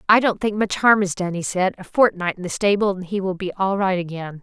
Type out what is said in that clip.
"I don't think much harm is done," he said. "A fortnight in the stable and he will be all right again."